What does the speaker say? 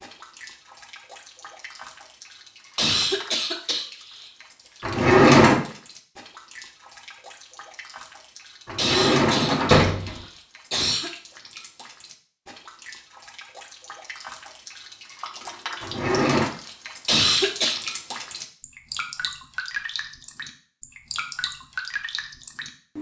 (no speech)